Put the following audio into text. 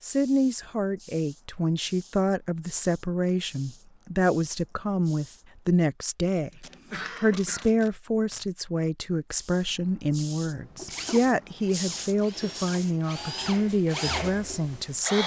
Sydney's heart ached when she thought of the separation that was to come with the next day. Her despair forced its way to expression in words. Yet he had failed to find the opportunity of addressing to Sydney